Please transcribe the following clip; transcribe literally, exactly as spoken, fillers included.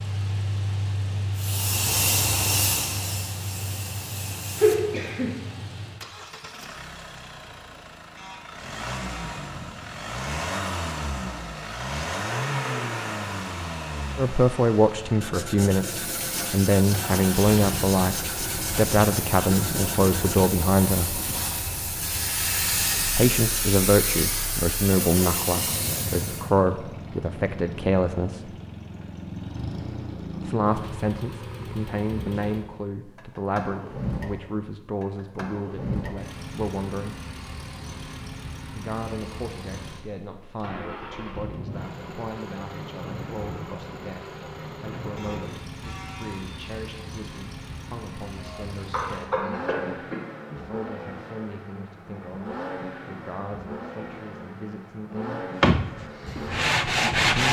Purfoy watched him for a few minutes, and then, having blown out the light, stepped out of the cabin and closed the door behind her. Patience is a virtue, most noble Nakhla, said Crow with affected carelessness. This last sentence contained the name clue to the labyrinth in which Rufus Dawes' bewildered intellect were wandering. The guard in the quarterdeck dared not fire at the two bodies that, climbing out each other, rolled across the deck, and for a moment, three cherished wisdom hung upon the slender spread of nature. Olga had so many things to think of, the guards and sentries and visits and things.